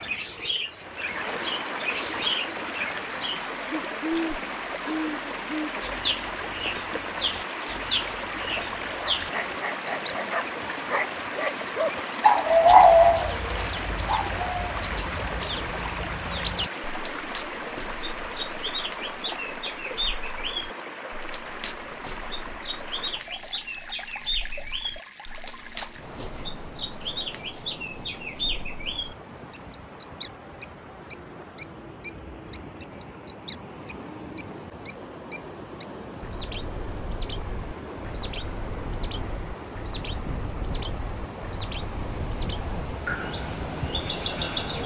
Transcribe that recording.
(no speech)